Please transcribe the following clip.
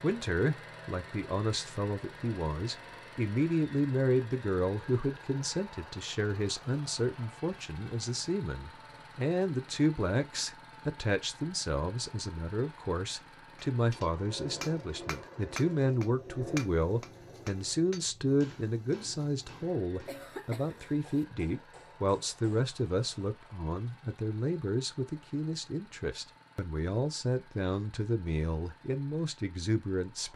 Winter, like the honest fellow that he was, immediately married the girl who had consented to share his uncertain fortune as a seaman, and the two blacks attached themselves, as a matter of course, to my father's establishment. The two men worked with a will, and soon stood in a good-sized hole about 3 feet deep, whilst the rest of us looked on at their labors with the keenest interest. When we all sat down to the meal in most exuberant spirits,